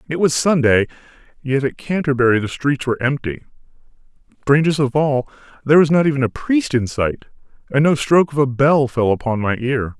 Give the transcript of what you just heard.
It was Sunday, yet at Canterbury the streets were empty. Strangest of all, there was not even a priest in sight, and no stroke of a bell fell upon my ear.